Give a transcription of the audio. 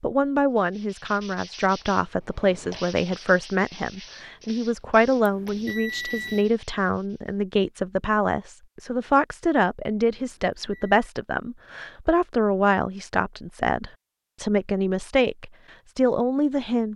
but one by one his comrades dropped off at the places where they had first met him, and he was quite alone when he reached his native town and the gates of the palace. So the fox stood up and did his steps with the best of them, but after a while he stopped and said, "To make any mistake, steal only the hint